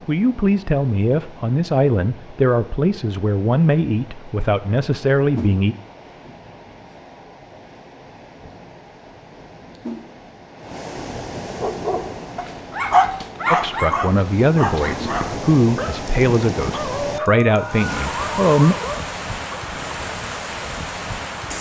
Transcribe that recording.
Will you please tell me if, on this island, there are places where one may eat without necessarily being eaten? Buck struck one of the other boys, who, as pale as a ghost, cried out faintly, "Oh, no!"